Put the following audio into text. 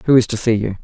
Who is to see you?